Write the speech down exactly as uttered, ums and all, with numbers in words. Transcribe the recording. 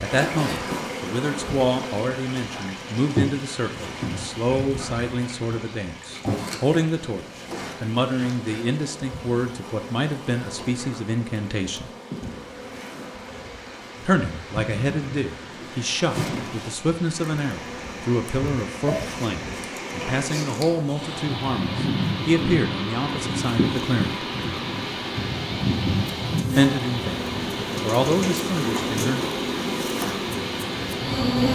At that moment, the withered squaw, already mentioned, moved into the circle in a slow, sidling sort of a dance, holding the torch and muttering the indistinct words of what might have been a species of incantation. Turning like a headed deer, he shot with the swiftness of an arrow through a pillar of forked flame, and passing the whole multitude harmless, he appeared on the opposite side of the clearing. Ended in vain, for although his fingers fingered